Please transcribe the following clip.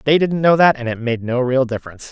They didn't know that, and it made no real difference.